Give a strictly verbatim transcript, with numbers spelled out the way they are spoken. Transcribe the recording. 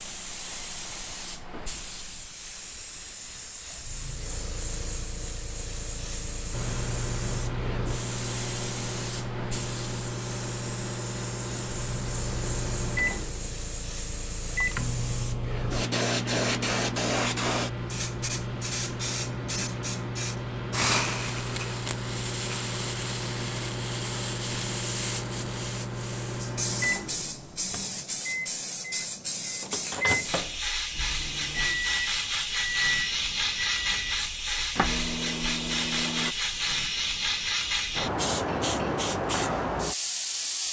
(no speech)